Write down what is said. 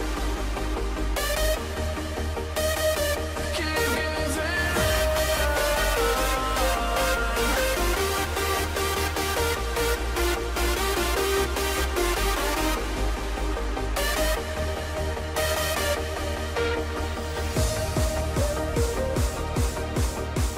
(no speech)